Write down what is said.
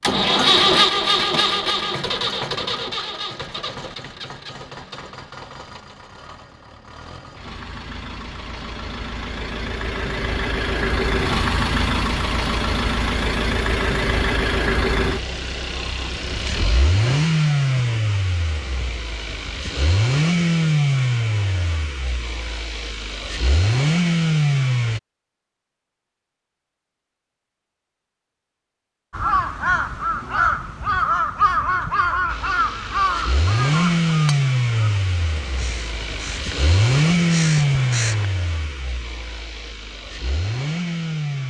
(no speech)